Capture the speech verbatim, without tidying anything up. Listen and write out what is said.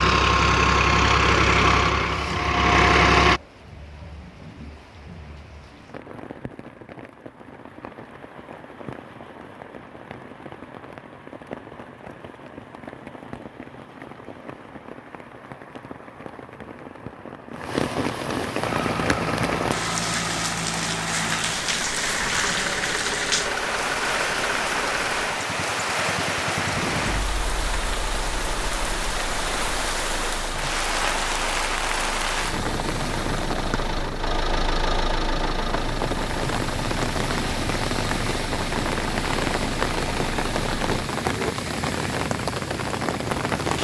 (no speech)